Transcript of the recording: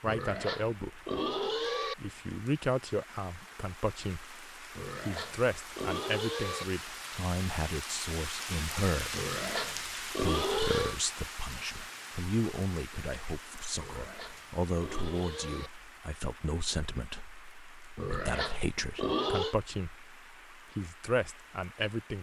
right at your elbow. If you reach out your arm, you can touch him. He's dressed and everything's ready. Time had its source in her. Here's the punishment. From you only could I hope for succor, although towards you I felt no sentiment, but that of hatred. You can touch him. He's dressed and everything.